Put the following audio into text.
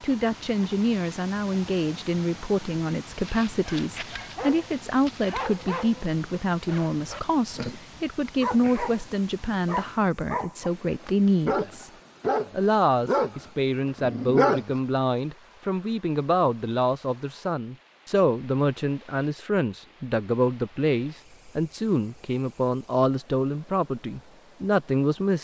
2 Dutch engineers are now engaged in reporting on its capacities, and if its outlet could be deepened without enormous cost, it would give northwestern Japan the harbor it so greatly needs. Alas, his parents had both become blind from weeping about the loss of their son. So the merchant and his friends dug about the place, and soon came upon all the stolen property. Nothing was missing.